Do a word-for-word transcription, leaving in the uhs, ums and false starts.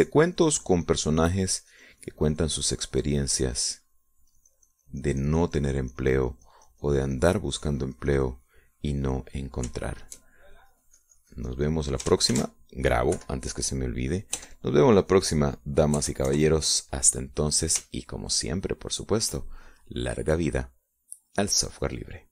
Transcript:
Cuentos con personajes que cuentan sus experiencias de no tener empleo o de andar buscando empleo y no encontrar. Nos vemos la próxima. Grabo antes que se me olvide. Nos vemos la próxima, damas y caballeros. Hasta entonces, y como siempre, por supuesto, larga vida al software libre.